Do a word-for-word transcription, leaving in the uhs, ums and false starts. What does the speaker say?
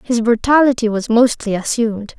His brutality was mostly assumed.